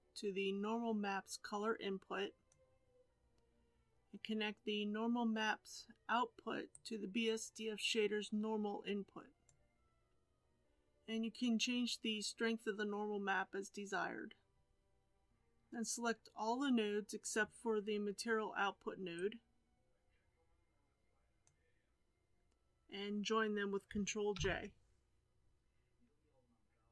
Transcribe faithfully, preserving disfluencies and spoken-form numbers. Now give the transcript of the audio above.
to the Normal Maps color input and connect the Normal Maps output to the B S D F shader's normal input. And you can change the strength of the normal map as desired. Then select all the nodes except for the material output node and join them with control J.